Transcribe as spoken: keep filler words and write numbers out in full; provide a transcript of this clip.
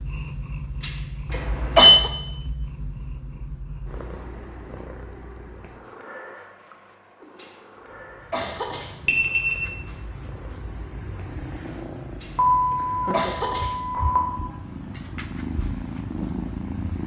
(no speech)